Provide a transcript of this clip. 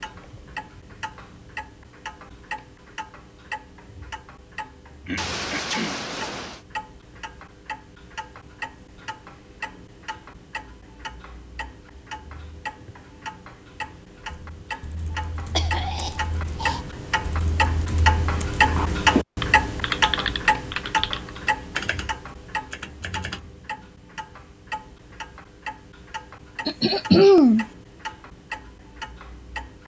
(no speech)